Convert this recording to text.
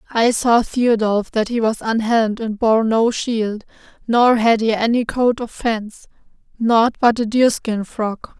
I saw Theodulf that he was unhelmed and bore no shield, nor had he any coat of fence, naught but a deerskin frock.